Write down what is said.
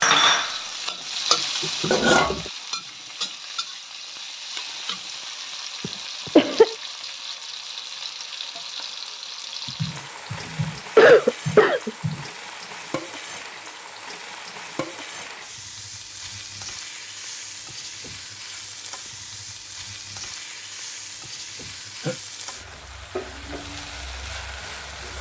(no speech)